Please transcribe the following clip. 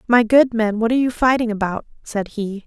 "My good men, what are you fighting about?" said he.